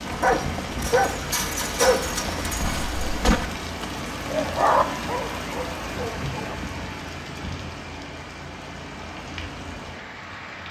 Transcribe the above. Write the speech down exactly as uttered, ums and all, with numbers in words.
(no speech)